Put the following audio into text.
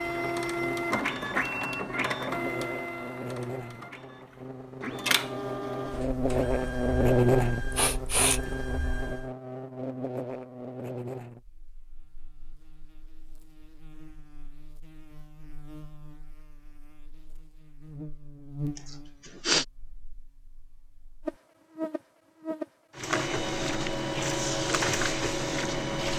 (no speech)